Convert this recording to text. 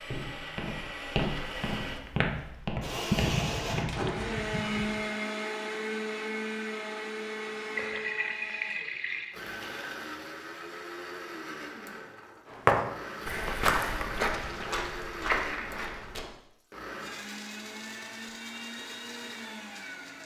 (no speech)